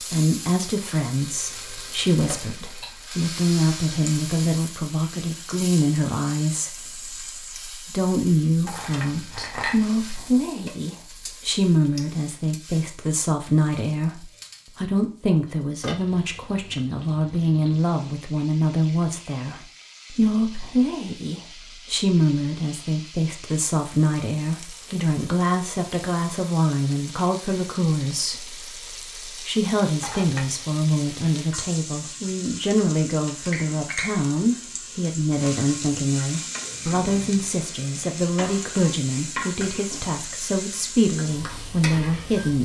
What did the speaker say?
And as to friends, she whispered, looking up at him with a little provocative gleam in her eyes. Don't you count? No play, she murmured as they faced the soft night air. I don't think there was ever much question of our being in love with one another, was there? No play, she murmured as they faced the soft night air. He drank glass after glass of wine and called for liqueurs. She held his fingers for a moment under the table. We generally go further uptown, he admitted unthinkingly. Brothers and sisters of the ruddy clergyman who did his task so speedily when they were hidden